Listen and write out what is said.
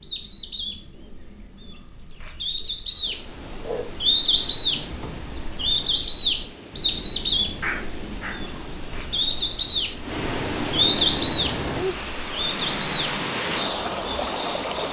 (no speech)